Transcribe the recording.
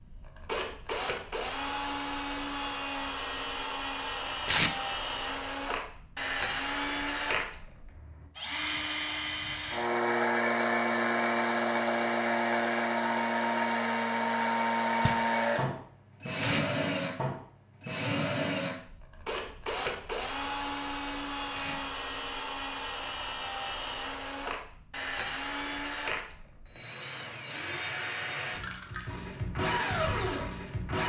(no speech)